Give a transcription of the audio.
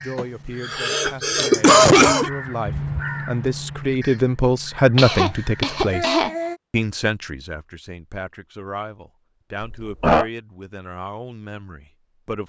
Joy appeared that passed away in the wonder of life, and this creative impulse had nothing to take its place. 18 centuries after St. Patrick's arrival, down to a period within our own memory, but of